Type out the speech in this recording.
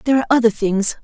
There are other things.